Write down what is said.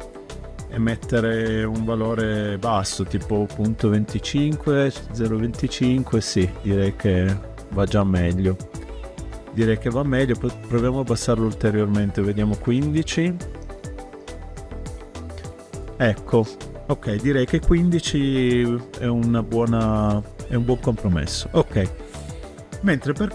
e mettere un valore basso tipo 0.25, 0.25, sì, direi che va già meglio. Direi che va meglio, poi proviamo a abbassarlo ulteriormente, vediamo 15. Ecco, ok, direi che 15 è un buon compromesso. Ok, mentre per